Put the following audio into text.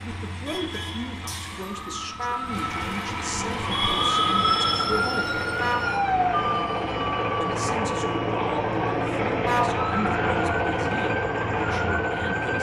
With the growth of humans grows the scrambling to reach the safer possibilities of survival. And it seems as though